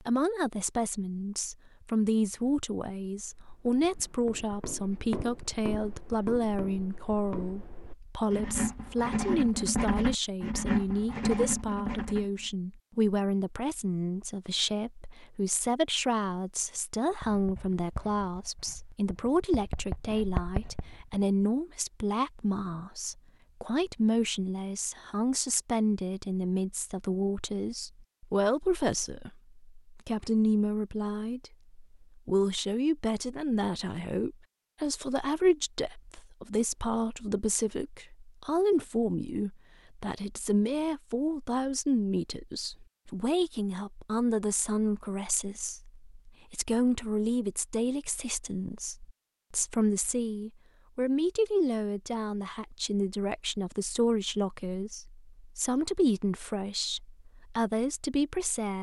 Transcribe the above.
Among other specimens from these waterways, Ornette's brought up some peacock-tailed Labellarian coral, polyps flattened into stylish shapes and unique to this part of the ocean. We were in the presence of a ship whose severed shrouds still hung from their clasps. In the broad electric daylight, an enormous black mass, quite motionless, hung suspended in the midst of the waters. "Well, Professor," Captain Nemo replied, "we'll show you better than that, I hope. As for the average depth of this part of the Pacific, I'll inform you that it's a mere 4,000 meters. Waking up under the sun caresses. It's going to relieve its daily existence." From the sea, we immediately lowered down the hatch in the direction of the storage lockers, some to be eaten fresh, others to be preserved